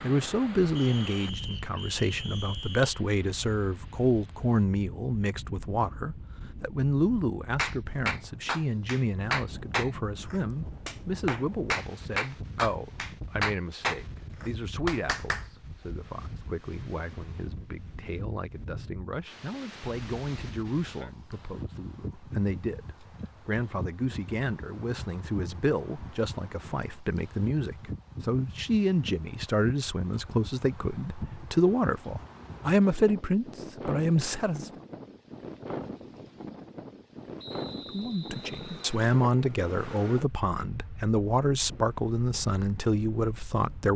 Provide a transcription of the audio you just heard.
They were so busily engaged in conversation about the best way to serve cold cornmeal mixed with water that when Lulu asked her parents if she and Jimmy and Alice could go for a swim, Mrs. Wibblewobble said, "Oh, I made a mistake. These are sweet apples," said the fox, quickly waggling his big tail like a dusting brush. "Now let's play Going to Jerusalem," proposed Lulu, and they did. Grandfather Goosey Gander whistling through his bill just like a fife to make the music. So she and Jimmy started to swim as close as they could to the waterfall. "I am a fairy prince, but I am satisfied. Want to change." Swam on together over the pond, and the waters sparkled in the sun until you would have thought there